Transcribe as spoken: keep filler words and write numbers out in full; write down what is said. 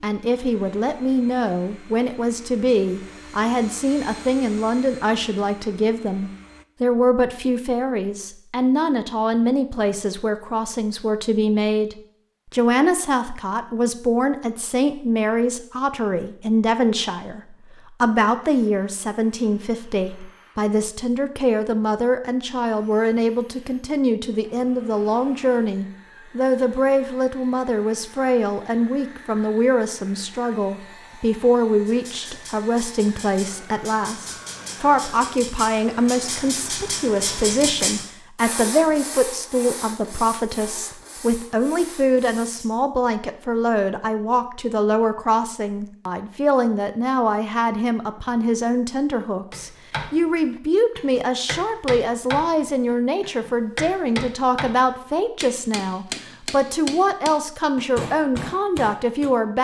and if he would let me know when it was to be, I had seen a thing in London I should like to give them. There were but few ferries, and none at all in many places where crossings were to be made. Joanna Southcott was born at Saint Mary's Ottery in Devonshire, about the year seventeen fifty. By this tender care the mother and child were enabled to continue to the end of the long journey, though the brave little mother was frail and weak from the wearisome struggle, before we reached a resting place at last, Tharp occupying a most conspicuous position at the very footstool of the prophetess. With only food and a small blanket for load, I walked to the lower crossing, feeling that now I had him upon his own tenterhooks. You rebuked me as sharply as lies in your nature for daring to talk about fate just now. But to what else comes your own conduct if you are